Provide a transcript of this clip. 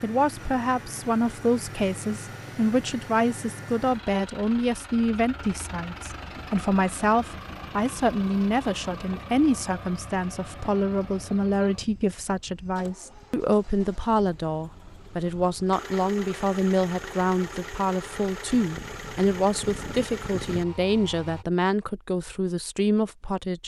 It was perhaps one of those cases in which advice is good or bad only as the event decides, and for myself, I certainly never should in any circumstance of tolerable similarity give such advice. You opened the parlor door, but it was not long before the mill had ground the parlor full too, and it was with difficulty and danger that the man could go through the stream of pottage